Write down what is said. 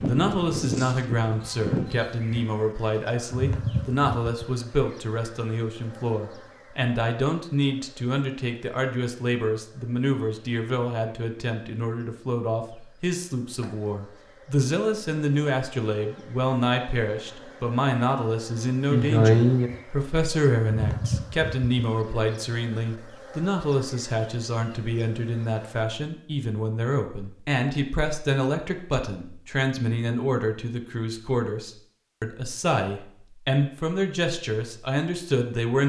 The Nautilus is not aground, sir, Captain Nemo replied icily. The Nautilus was built to rest on the ocean floor, and I don't need to undertake the arduous labors, the maneuvers D'Urville had to attempt in order to float off his sloops of war. The Zealous and the new astrolabe well nigh perished, but my Nautilus is in no danger. Professor Aronnax, Captain Nemo replied serenely. The Nautilus's hatches aren't to be entered in that fashion, even when they're open. And he pressed an electric button, transmitting an order to the crew's quarters. A sigh, and from their gestures I understood they were